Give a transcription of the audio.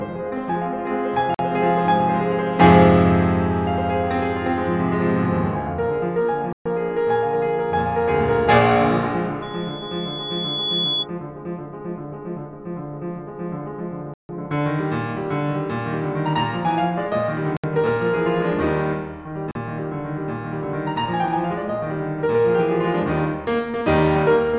(no speech)